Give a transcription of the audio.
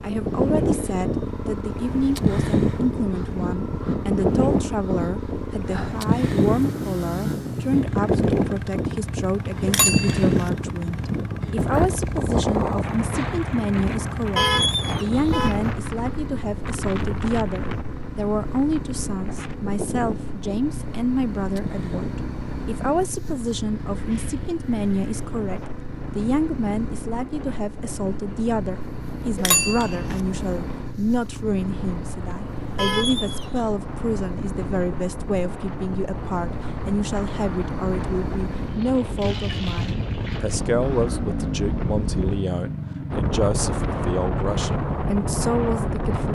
I have already said that the evening was an inclement one, and the tall traveller had the high, warm collar turned up to protect his throat against the bitter March wind. If our supposition of incipient mania is correct, the young man is likely to have assaulted the other. There were only 2 sons, myself, James, and my brother Edward. If our supposition of incipient mania is correct, the young man is likely to have assaulted the other. He's my brother, and you shall not ruin him, said I. I believe a spell of prison is the very best way of keeping you apart, and you shall have it, or it will be no fault of mine. Pascal was with the Duke Monteleone, and Joseph with the old Russian. And so was the good